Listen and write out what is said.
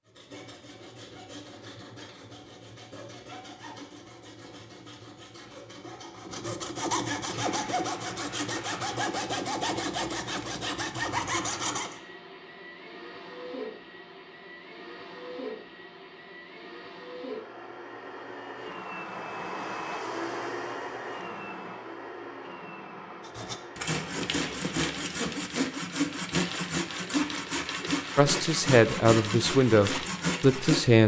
Thrust his head out of this window, flipped his hand